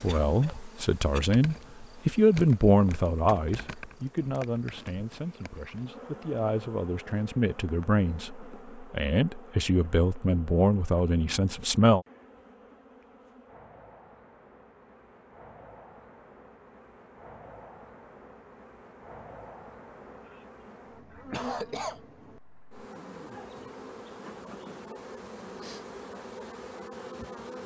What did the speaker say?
"Well," said Tarzan, "if you had been born without eyes, you could not understand sense impressions that the eyes of others transmit to their brains, and as you have both been born without any sense of smell,